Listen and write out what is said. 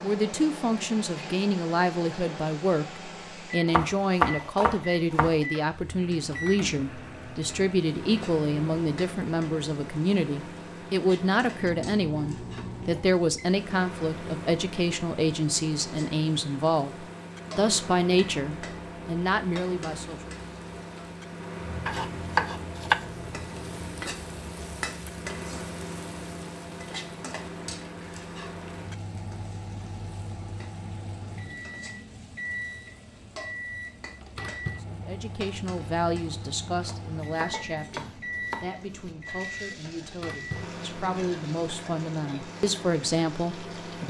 were the two functions of gaining a livelihood by work and enjoying in a cultivated way the opportunities of leisure distributed equally among the different members of a community, it would not occur to anyone that there was any conflict of educational agencies and aims involved. Thus, by nature, and not merely by social. Educational values discussed in the last chapter, that between culture and utility, is probably the most fundamental. Is, for example,